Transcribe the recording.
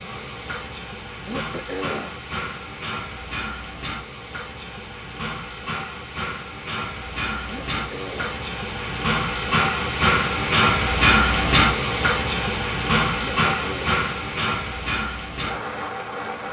(no speech)